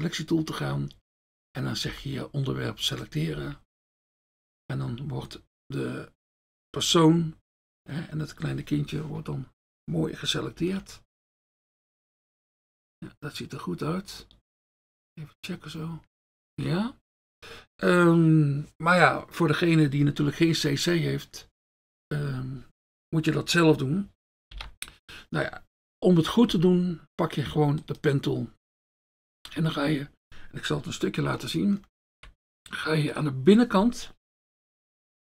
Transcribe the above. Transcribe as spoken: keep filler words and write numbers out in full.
selectietool te gaan. En dan zeg je je onderwerp selecteren. En dan wordt de persoon hè, en het kleine kindje wordt dan mooi geselecteerd. Ja, dat ziet er goed uit. Even checken zo. Ja. Um, maar ja, voor degene die natuurlijk geen C C heeft, um, moet je dat zelf doen. Nou ja, om het goed te doen, pak je gewoon de pentool. En dan ga je, en ik zal het een stukje laten zien, ga je aan de binnenkant